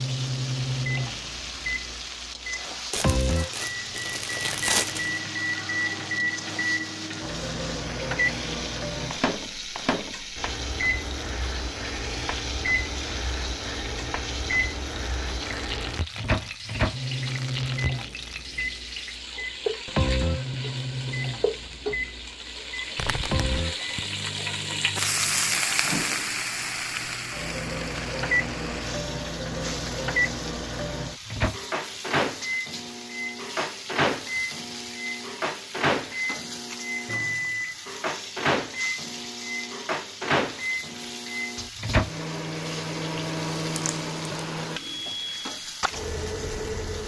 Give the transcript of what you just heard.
(no speech)